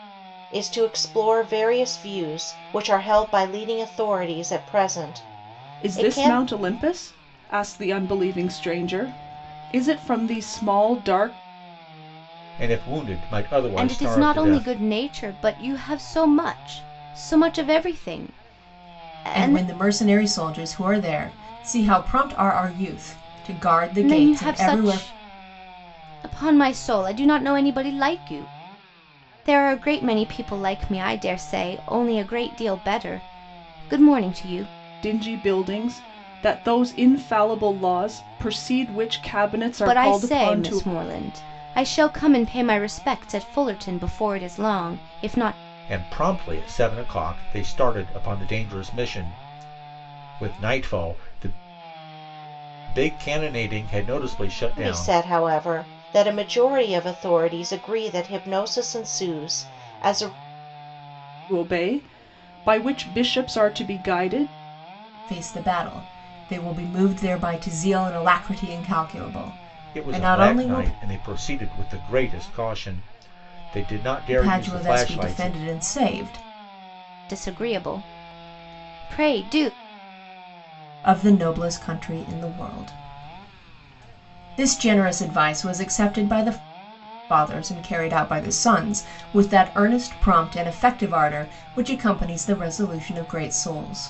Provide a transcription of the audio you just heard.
is to explore various views which are held by leading authorities at present. Is this Mount Olympus? Asked the unbelieving stranger. Is it from these small, dark... And if wounded, might otherwise starve to death. And it is not only good nature, but you have so much of everything. And when the mercenary soldiers who are there see how prompt are our youth to guard the gates and everywhere... Upon my soul, I do not know anybody like you. There are a great many people like me, I dare say, only a great deal better. Good morning to you. Dingy buildings, that those infallible laws proceed which cabinets are called upon to... But I say, Miss Morland, I shall come and pay my respects at Fullerton before it is long, if not... And promptly at 7 o'clock they started upon the dangerous mission. With nightfall, the big cannonading had noticeably shut down. He said, however, that a majority of authorities agree that hypnosis ensues as a... To obey, by which bishops are to be guided. Face the battle. They will be moved thereby to zeal and alacrity incalculable. It was a black night, and they proceeded with the greatest caution. They did not dare use the flashlights. Be defended and saved. Disagreeable. Pray do. Of the noblest country in the world. This generous advice was accepted by the fathers and carried out by the sons with that earnest, prompt, and effective ardor which accompanies the resolution of great souls.